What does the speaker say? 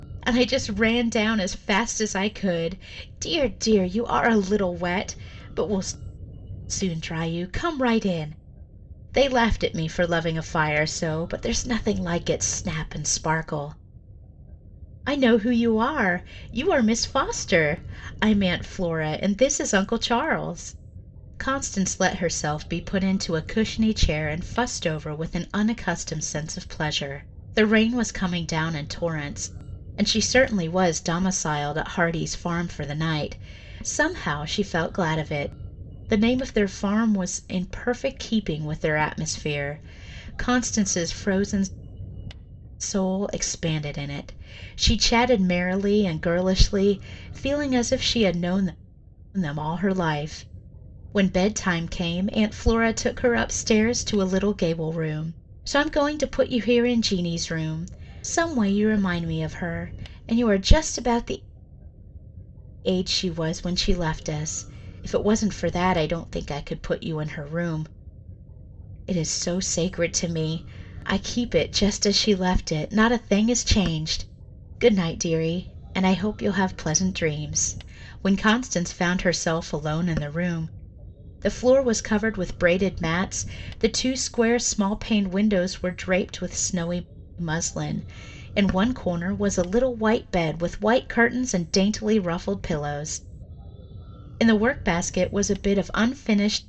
and I just ran down as fast as I could. Dear, dear, you are a little wet, but we'll soon dry you. Come right in." They laughed at me for loving a fire so, but there's nothing like its snap and sparkle. "I know who you are. You are Miss Foster. I'm Aunt Flora, and this is Uncle Charles." Constance let herself be put into a cushiony chair and fussed over with an unaccustomed sense of pleasure. The rain was coming down in torrents, and she certainly was domiciled at Hardy's farm for the night. Somehow she felt glad of it. The name of their farm was in perfect keeping with their atmosphere. Constance's frozen soul expanded in it. She chatted merrily and girlishly, feeling as if she had known them all her life. When bedtime came, Aunt Flora took her upstairs to a little gable room. "So I'm going to put you here in Jeannie's room. Some way you remind me of her, and you are just about the age she was when she left us. If it wasn't for that, I don't think I could put you in her room. It is so sacred to me. I keep it just as she left it. Not a thing has changed. Good night, dearie, and I hope you'll have pleasant dreams." When Constance found herself alone in the room, the floor was covered with braided mats. The 2 square small-paned windows were draped with snowy muslin. In one corner was a little white bed with white curtains and daintily ruffled pillows. In the work-basket was a bit of unfinished